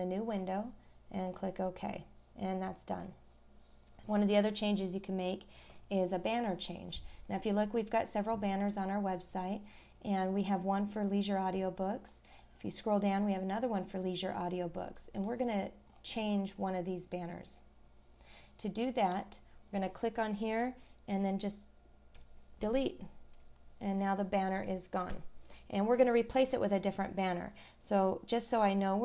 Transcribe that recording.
a new window and click OK, and that's done. One of the other changes you can make is a banner change. Now if you look, we've got several banners on our website, and we have one for leisure audiobooks. If you scroll down, we have another one for leisure audiobooks, and we're going to change one of these banners. To do that, we're going to click on here and then just delete, and now the banner is gone. And we're going to replace it with a different banner. So just so I know